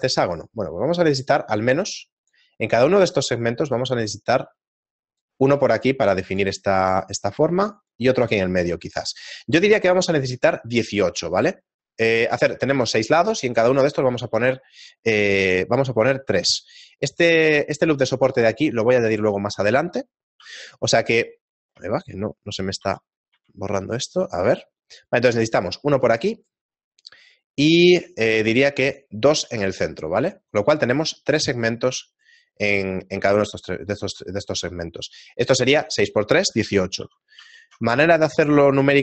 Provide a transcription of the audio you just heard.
hexágono? Bueno, pues vamos a necesitar al menos, en cada uno de estos segmentos vamos a necesitar uno por aquí para definir esta forma y otro aquí en el medio quizás. Yo diría que vamos a necesitar 18, ¿vale? Tenemos 6 lados y en cada uno de estos vamos a poner 3. Este loop de soporte de aquí lo voy a añadir luego más adelante. O sea que, que no se me está borrando esto. A ver. Entonces necesitamos uno por aquí y diría que 2 en el centro, ¿vale? Con lo cual tenemos 3 segmentos en cada uno de estos segmentos. Esto sería 6 por 3, 18. Manera de hacerlo numéricamente.